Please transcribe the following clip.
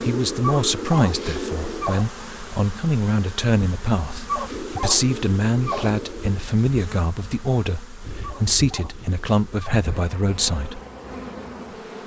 He was the more surprised, therefore, when, on coming round a turn in the path, he perceived a man clad in the familiar garb of the order, and seated in a clump of heather by the roadside.